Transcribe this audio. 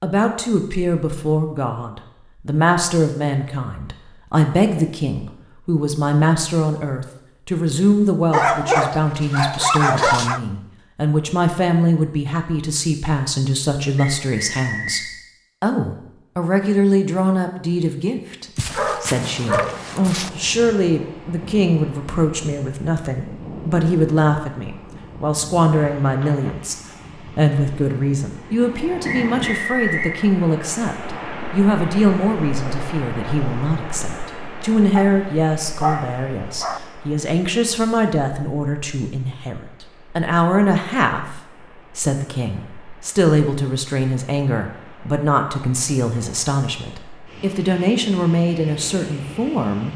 About to appear before God, the master of mankind, I beg the king, who was my master on earth, to resume the wealth which his bounty has bestowed upon me, and which my family would be happy to see pass into such illustrious hands. Oh, a regularly drawn-up deed of gift, said she. Oh, surely the king would reproach me with nothing, but he would laugh at me, while squandering my millions, and with good reason. You appear to be much afraid that the king will accept. You have a deal more reason to fear that he will not accept. To inherit, yes, Colbert, yes. He is anxious for my death in order to inherit. 1.5 hours, said the king, still able to restrain his anger, but not to conceal his astonishment. If the donation were made in a certain form,